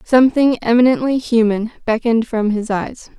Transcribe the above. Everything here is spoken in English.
Something eminently human beckoned from his eyes.